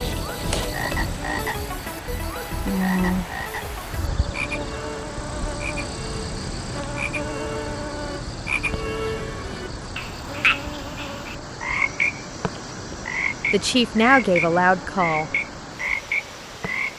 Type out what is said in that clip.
The chief now gave a loud call.